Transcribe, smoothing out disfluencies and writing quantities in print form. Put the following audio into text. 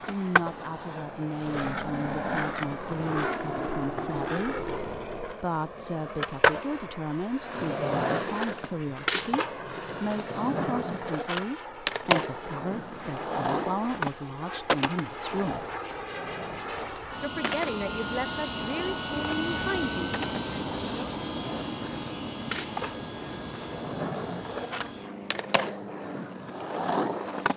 Do not utter that name to me because my colleagues have become savvy. But Beta Figure, determined to gratify his curiosity, made all sorts of inquiries, and discovered that Wallflower was lodged in the next room. You're forgetting that you've left that dreary schoolroom behind you.